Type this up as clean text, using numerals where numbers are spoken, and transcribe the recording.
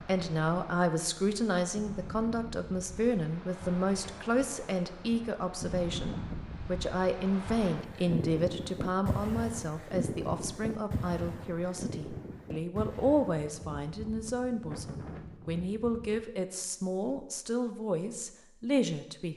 And now I was scrutinizing the conduct of Miss Vernon with the most close and eager observation, which I in vain endeavoured to palm on myself as the offspring of idle curiosity. He will always find in his own bosom, when he will give its small, still voice leisure to be